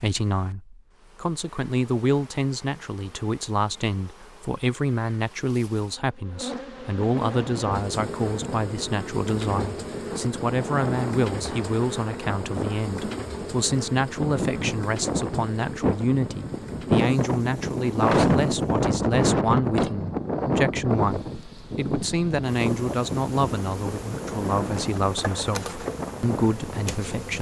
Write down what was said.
89. Consequently, the will tends naturally to its last end, for every man naturally wills happiness, and all other desires are caused by this natural desire, since whatever a man wills, he wills on account of the end. For since natural affection rests upon natural unity, the angel naturally loves less what is less one with him. Objection 1. It would seem that an angel does not love another with natural love as he loves himself, in good and perfection.